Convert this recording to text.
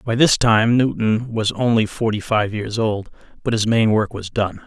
By this time, Newton was only 45 years old, but his main work was done.